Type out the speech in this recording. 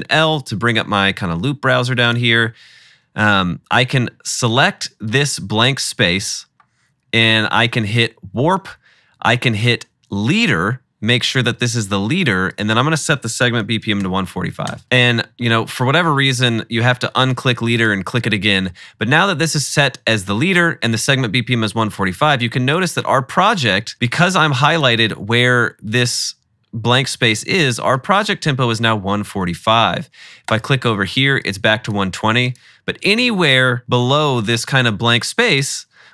L to bring up my kind of loop browser down here. I can select this blank space and I can hit warp. I can hit leader, make sure that this is the leader, and then I'm going to set the segment BPM to 145. And, you know, for whatever reason, you have to unclick leader and click it again. But now that this is set as the leader and the segment BPM is 145, you can notice that our project, because I'm highlighted where this blank space is, our project tempo is now 145. If I click over here, it's back to 120. But anywhere below this kind of blank space,